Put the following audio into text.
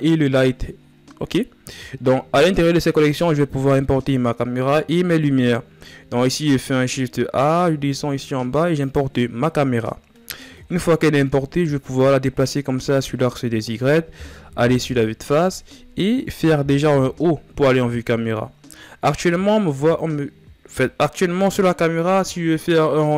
et le light. Ok, donc à l'intérieur de ces collections, je vais pouvoir importer ma caméra et mes lumières. Donc ici, je fais un Shift A, je descends ici en bas et j'importe ma caméra. Une fois qu'elle est importée, je vais pouvoir la déplacer comme ça sur l'axe des Y, aller sur la vue de face et faire déjà un haut pour aller en vue caméra. Actuellement, sur la caméra, si je vais faire un